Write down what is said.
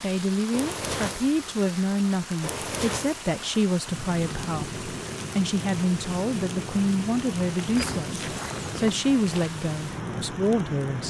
Kay Delirium, appeared to have known nothing except that she was to play a part, and she had been told that the Queen wanted her to do so, so she was let go. Sworn to her